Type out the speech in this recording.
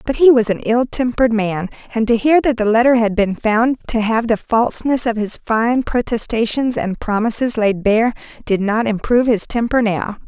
But he was an ill-tempered man, and to hear that the letter had been found to have the falseness of his fine protestations and promises laid bare did not improve his temper now.